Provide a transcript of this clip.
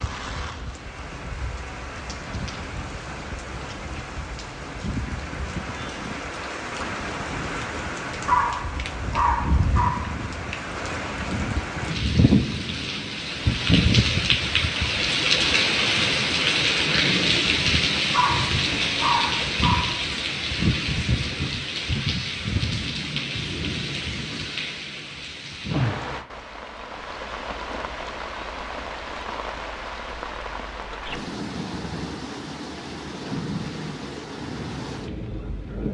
(no speech)